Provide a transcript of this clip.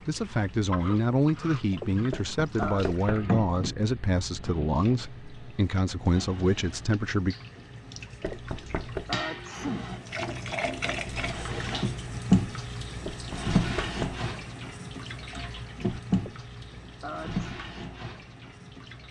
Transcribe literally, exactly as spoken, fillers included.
This effect is owing not only to the heat being intercepted by the wire gauze as it passes to the lungs, in consequence of which its temperature be